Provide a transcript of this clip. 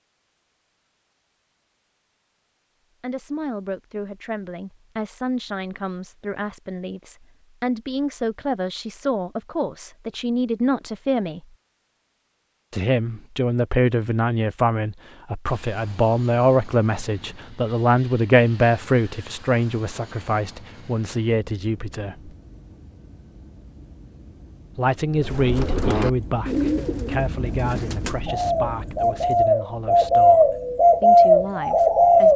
And a smile broke through her trembling, as sunshine comes through aspen leaves, and being so clever she saw, of course, that she needed not to fear me. To him, during the period of the 9-year famine, a prophet had borne the oracular message that the land would again bear fruit if a stranger was sacrificed once a year to Jupiter. Lighting his reed, he hurried back, carefully guarding the precious spark that was hidden in the hollow stalk. Too lives, as